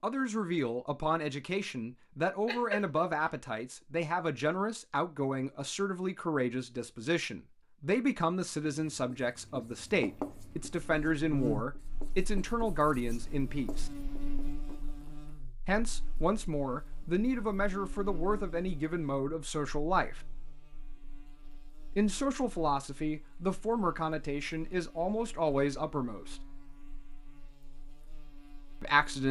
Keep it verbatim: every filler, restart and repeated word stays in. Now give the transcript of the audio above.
Others reveal, upon education, that over and above appetites, they have a generous, outgoing, assertively courageous disposition. They become the citizen subjects of the state, its defenders in war, its internal guardians in peace. Hence, once more, the need of a measure for the worth of any given mode of social life. In social philosophy, the former connotation is almost always uppermost. Accident